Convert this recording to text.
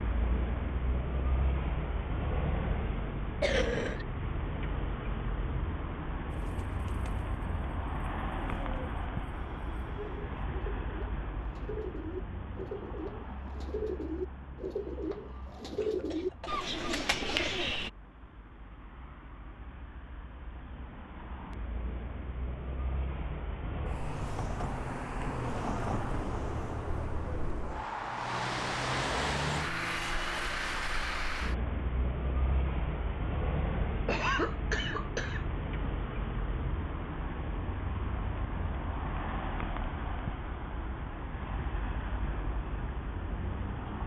(no speech)